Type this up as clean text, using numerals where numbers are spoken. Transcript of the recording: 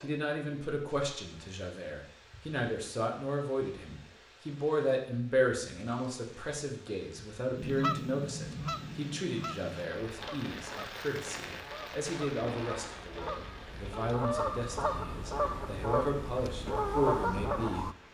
He did not even put a question to Javert. He neither sought nor avoided him. He bore that embarrassing and almost oppressive gaze without appearing to notice it. He treated Javert with ease and courtesy, as he did all the rest of the world. The violence of destiny is that however polished or poor you may be,